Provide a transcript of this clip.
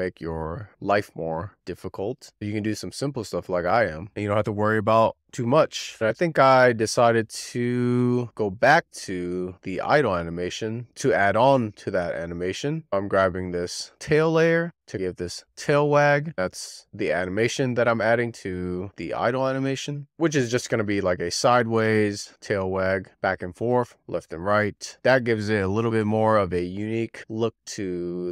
make your life more difficult. You can do some simple stuff like I am, and you don't have to worry about too much. And I think I decided to go back to the idle animation to add on to that animation. I'm grabbing this tail layer to give this tail wag. That's the animation that I'm adding to the idle animation, which is just going to be like a sideways tail wag, back and forth, left and right. That gives it a little bit more of a unique look to